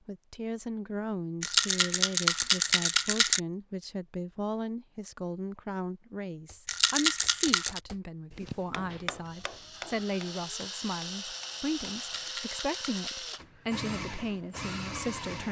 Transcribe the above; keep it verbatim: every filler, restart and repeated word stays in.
With tears and groans he related the sad fortune which had befallen his golden-crowned race. "I must see Captain Benwick before I decide," said Lady Russell, smiling. Acquaintance, expecting it, and she had the pain of seeing her sister turn